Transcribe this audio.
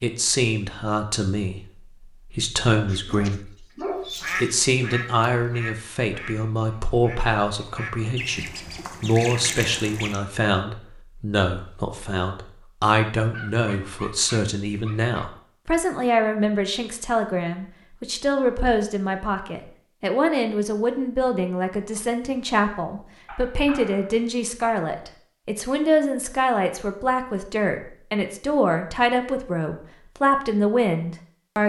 It seemed hard to me. His tone was grim. It seemed an irony of fate beyond my poor powers of comprehension, more especially when I found, no, not found, I don't know for certain even now. Presently I remembered Schink's telegram, which still reposed in my pocket. At one end was a wooden building like a dissenting chapel, but painted a dingy scarlet. Its windows and skylights were black with dirt, and its door, tied up with rope, flapped in the wind. Our